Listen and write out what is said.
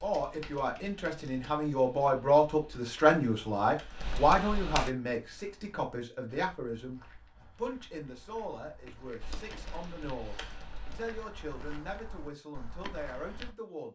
Or if you are interested in having your boy brought up to the strenuous life, why don't you have him make 60 copies of the aphorism, "Punch in the solar is worth 6 on the nose," and tell your children never to whistle until they are out of the wood.